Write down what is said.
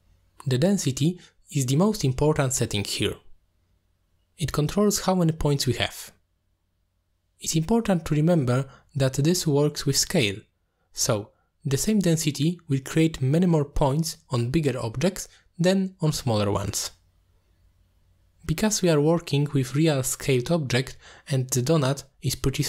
The density is the most important setting here. It controls how many points we have. It's important to remember that this works with scale, so the same density will create many more points on bigger objects than on smaller ones. Because we are working with real scaled object and the donut is pretty